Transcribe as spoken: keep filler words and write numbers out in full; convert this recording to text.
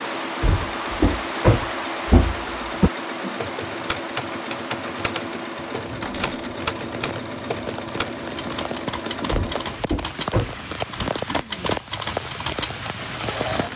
(no speech)